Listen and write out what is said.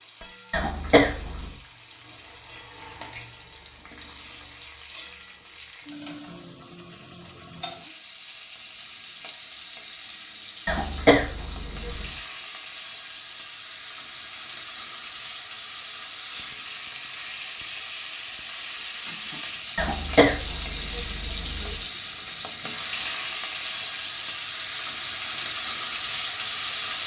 (no speech)